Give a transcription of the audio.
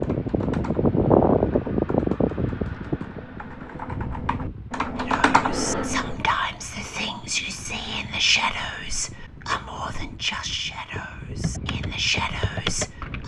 Sometimes the things you see in the shadows are more than just shadows. In the shadows